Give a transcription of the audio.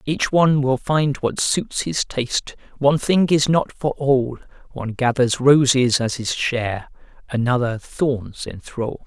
Each one will find what suits his taste. One thing is not for all. One gathers roses as his share, another thorns enthrall.